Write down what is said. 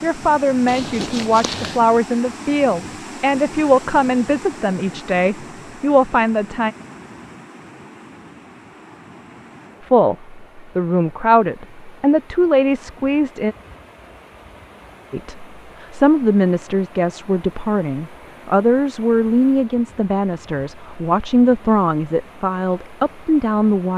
Your father meant you to watch the flowers in the field, and if you will come and visit them each day, you will find the time full, the room crowded, and the two ladies squeezed in. Some of the minister's guests were departing. Others were leaning against the banisters, watching the throng as it filed up and down the wide